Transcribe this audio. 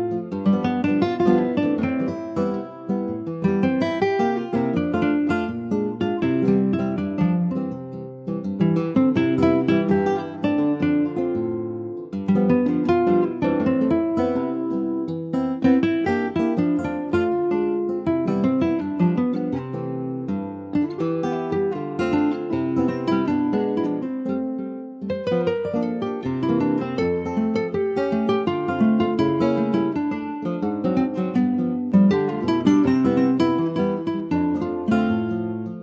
(no speech)